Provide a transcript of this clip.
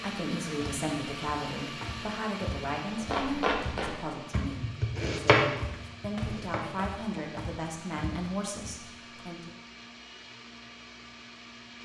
I can easily descend with the cavalry, but how to get the wagons down is a puzzle to me. So they then picked out 500 of the best men and horses, and